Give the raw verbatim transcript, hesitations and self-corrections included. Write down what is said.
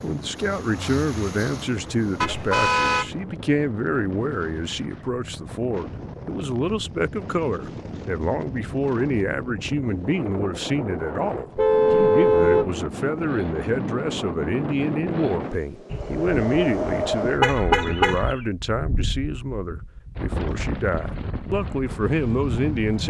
When the scout returned with answers to the dispatches, she became very wary as she approached the fort. It was a little speck of color, and long before any average human being would have seen it at all. He knew that it was a feather in the headdress of an Indian in war paint. He went immediately to their home and arrived in time to see his mother before she died. Luckily for him, those Indians